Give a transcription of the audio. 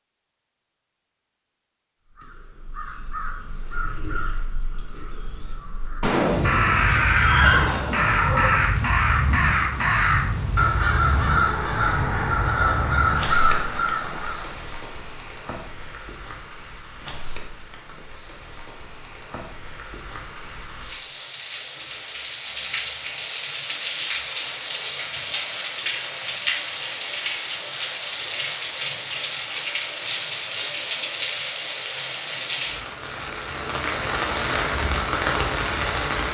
(no speech)